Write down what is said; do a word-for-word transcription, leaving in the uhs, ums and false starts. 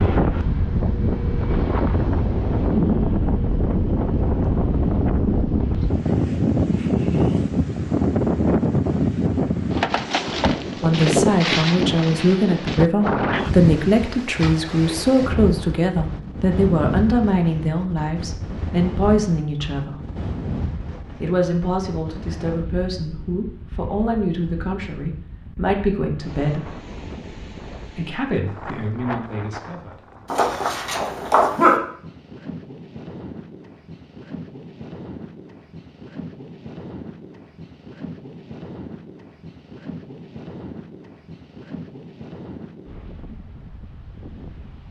On the side from which I was looking at the river, the neglected trees grew so close together that they were undermining their own lives and poisoning each other. It was impossible to disturb a person who, for all I knew to the contrary, might be going to bed. A cabin, the only one they discovered.